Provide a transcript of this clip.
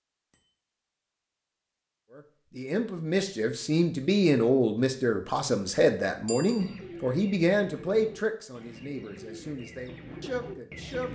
The imp of mischief seemed to be in old Mr. Possum's head that morning, for he began to play tricks on his neighbors as soon as they shook and shook